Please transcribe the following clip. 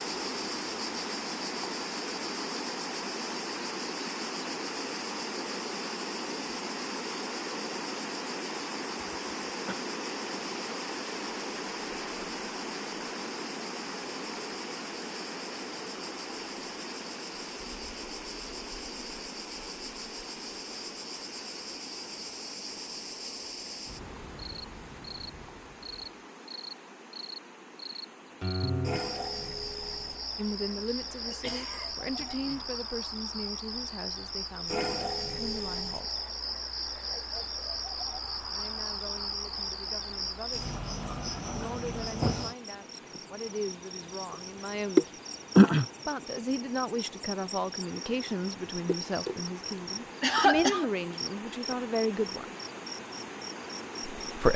And within the limits of the city were entertained by the persons near to whose houses they found themselves when the line halted. I am now going to look into the government of other kingdoms, in order that I may find out what it is that is wrong in my own kingdom. But as he did not wish to cut off all communications between himself and his kingdom, he made an arrangement which he thought a very good one.